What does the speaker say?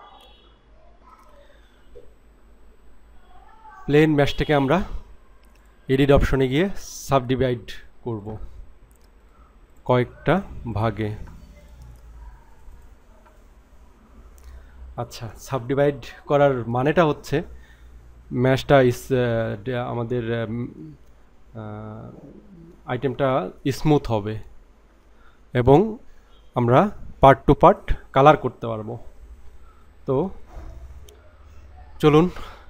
Plane মেশটাকে আমরা edit অপশনে গিয়ে সাবডিভাইড করব কয়েকটা ভাগে। আচ্ছা, সাবডিভাইড করার মানেটা হচ্ছে ম্যাশটা আমাদের আইটেমটা স্মুথ হবে এবং আমরা পার্ট টু পার্ট কালার করতে পারবো। তো চলুন